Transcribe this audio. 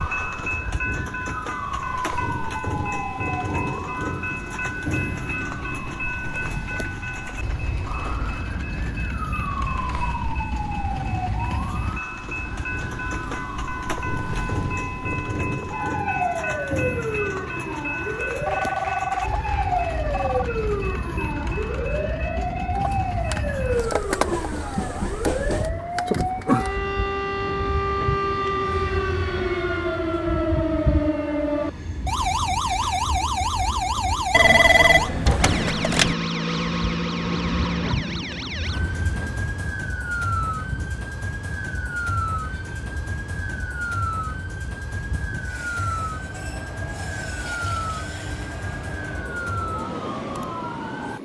(no speech)